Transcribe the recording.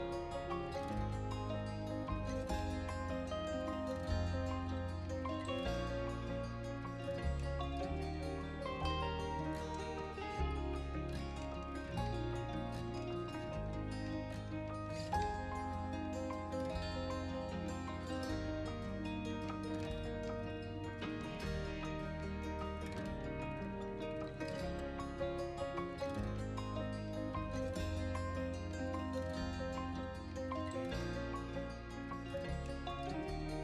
(no speech)